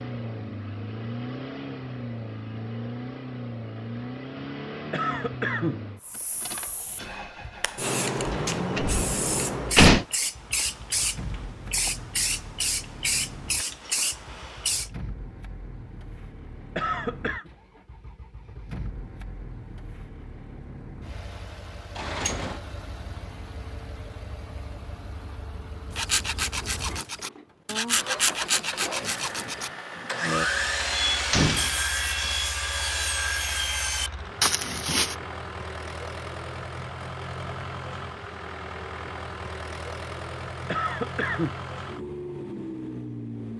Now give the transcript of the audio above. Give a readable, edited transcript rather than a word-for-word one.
(no speech)